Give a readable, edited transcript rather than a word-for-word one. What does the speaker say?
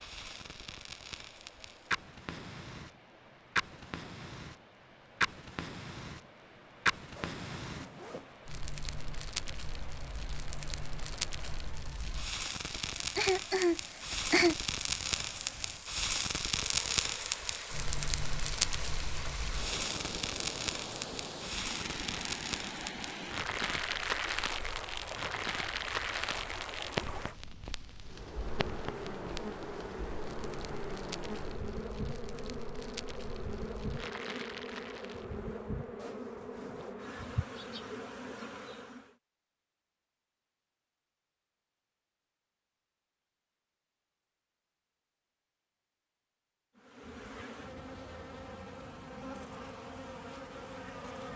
(no speech)